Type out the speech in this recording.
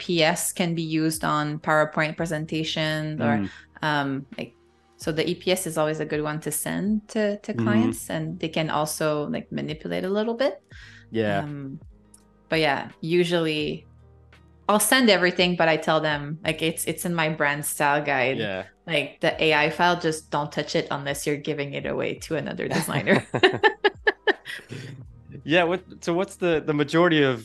PS can be used on PowerPoint presentations or so the EPS is always a good one to send to clients, and they can also like manipulate a little bit. But yeah, usually I'll send everything, but I tell them like it's in my brand style guide. Like the AI file, just don't touch it unless you're giving it away to another designer. What's the majority of